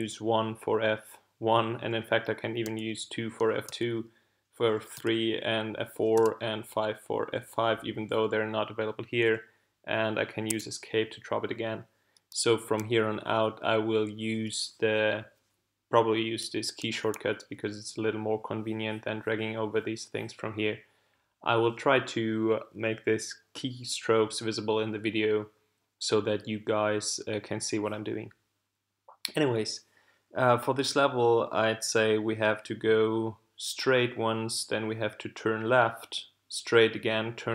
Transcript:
use 1 for F1, and in fact I can even use 2 for F2, for F3 and F4, and 5 for F5, even though they're not available here, and I can use escape to drop it again. So from here on out I will probably use this key shortcut because it's a little more convenient than dragging over these things from here. I will try to make this keystrokes visible in the video so that you guys can see what I'm doing. Anyways, for this level I'd say we have to go straight once, then we have to turn left, straight again, turn